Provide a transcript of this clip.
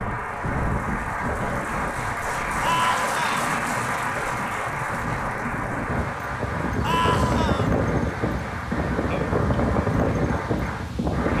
(no speech)